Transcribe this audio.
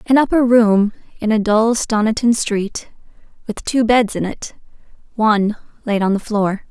An upper room in a dull Stoniton street, with 2 beds in it, one laid on the floor.